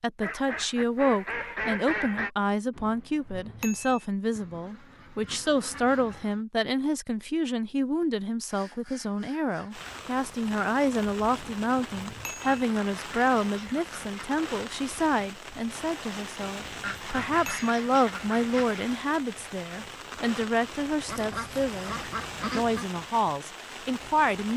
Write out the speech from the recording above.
At the touch she awoke, and opened her eyes upon Cupid, himself invisible, which so startled him that in his confusion he wounded himself with his own arrow. Casting her eyes on a lofty mountain, having on its brow a magnificent temple, she sighed, and said to herself, "Perhaps my love, my lord, inhabits there," and directed her steps thither. Noise in the halls inquired